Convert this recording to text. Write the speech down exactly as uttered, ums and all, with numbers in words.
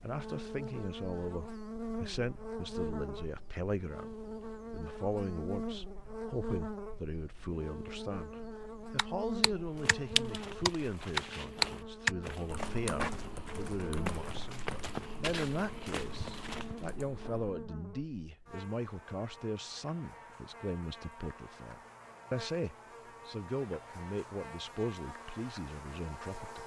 And after thinking this all over, I sent Mister Lindsay a telegram in the following words, hoping that he would fully understand. If Halsey had only taken me fully into his confidence through the whole affair, it would have been much simpler. Then in that case, that young fellow at Dundee is Michael Carstairs' son, exclaimed Mister Portlethorpe. I say, Sir Gilbert can make what disposal he pleases of his own property.